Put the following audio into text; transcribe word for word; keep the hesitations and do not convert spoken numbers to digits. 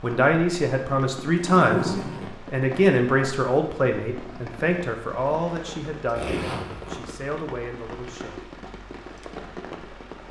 When Dionysia had promised three times, and again embraced her old playmate, and thanked her for all that she had done, she sailed away in the little ship.